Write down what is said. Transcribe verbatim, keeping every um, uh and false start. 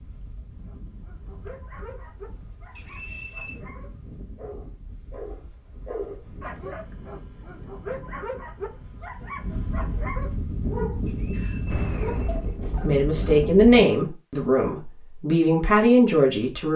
Made a mistake in the name of the room, leaving Patty and Georgie to